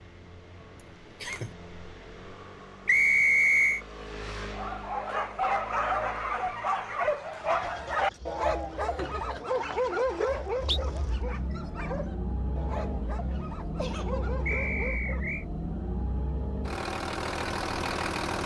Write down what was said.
(no speech)